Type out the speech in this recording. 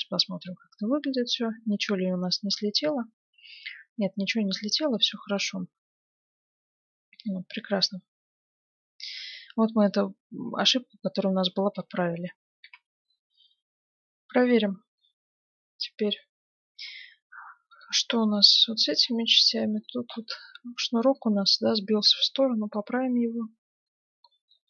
Посмотрим, как это выглядит все. Ничего ли у нас не слетело? Нет, ничего не слетело, все хорошо. Вот, прекрасно. Вот мы эту ошибку, которая у нас была, подправили. Проверим теперь, что у нас вот с этими частями. Тут вот шнурок у нас, да, сбился в сторону. Поправим его.